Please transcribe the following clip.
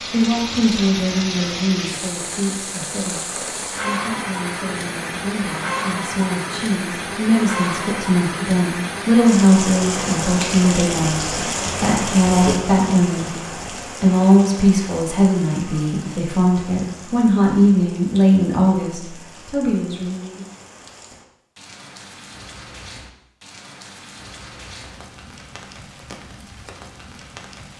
It all comes in very easy, so seats are filled. Small cheese, medicines fit to knock you down. Little houses and bulking daylight. Fat cat, fat women. And all as peaceful as heaven might be if they farmed together. One hot evening, late in August, Toby was reading.